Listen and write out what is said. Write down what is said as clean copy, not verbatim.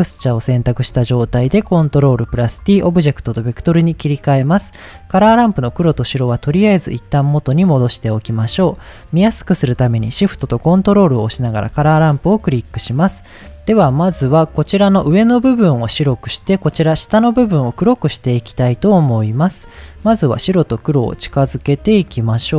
キャスチャーを選択した状態でコントロールプラス T オブジェクトとベクトルに切り替えます。カラーランプの黒と白はとりあえず一旦元に戻しておきましょう。見やすくするためにシフトとコントロールを押しながらカラーランプをクリックします。ではまずはこちらの上の部分を白くして、こちら下の部分を黒くしていきたいと思います。まずは白と黒を近づけていきましょう。